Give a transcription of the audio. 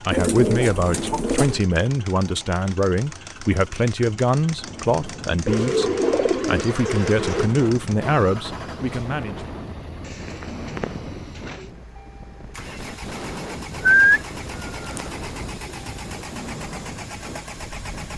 I have with me about 20 men who understand rowing. We have plenty of guns, cloth and beads, and if we can get a canoe from the Arabs, we can manage.